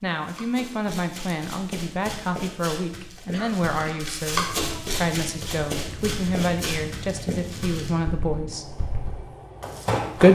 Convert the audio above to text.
Now, if you make fun of my plan, I'll give you bad coffee for a week. And then where are you, sir? Cried Mrs. Joe, tweaking him by the ear, just as if he was one of the boys.